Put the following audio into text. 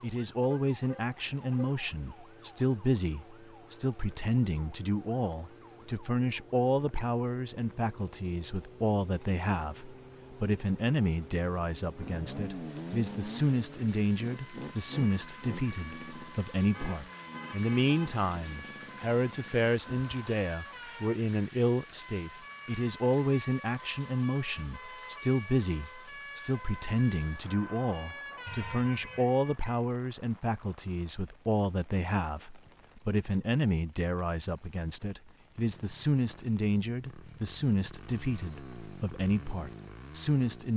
It is always in action and motion, still busy, still pretending to do all, to furnish all the powers and faculties with all that they have. But if an enemy dare rise up against it, it is the soonest endangered, the soonest defeated of any part. In the meantime, Herod's affairs in Judea were in an ill state. It is always in action and motion, still busy, still pretending to do all, to furnish all the powers and faculties with all that they have. But if an enemy dare rise up against it, it is the soonest endangered, the soonest defeated of any part. Soonest